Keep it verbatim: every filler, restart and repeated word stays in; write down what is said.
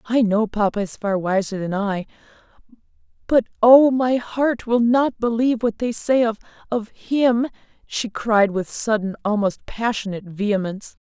I know Papa is far wiser than I, but oh, my heart will not believe what they say of, of him," she cried with sudden, almost passionate vehemence.